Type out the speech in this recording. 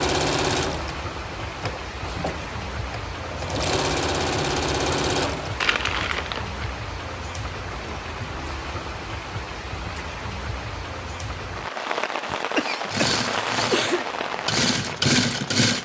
(no speech)